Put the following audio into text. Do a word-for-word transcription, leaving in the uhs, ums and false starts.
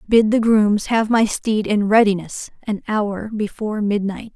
Bid the grooms have my steed in readiness an hour before midnight.